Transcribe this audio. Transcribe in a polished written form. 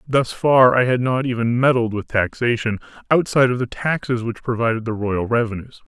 Thus far, I had not even meddled with taxation, outside of the taxes which provided the royal revenues.